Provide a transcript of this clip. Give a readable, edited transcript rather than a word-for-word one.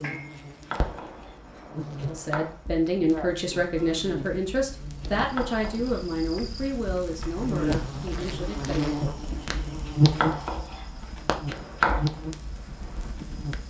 said, bending in purchase recognition of her interest. That which I do of mine own free will is no murder, even should it pay me.